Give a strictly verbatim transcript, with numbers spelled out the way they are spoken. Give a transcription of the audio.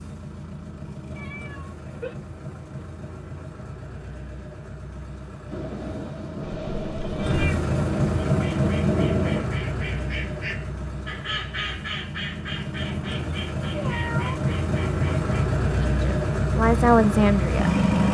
Why is Alexandria?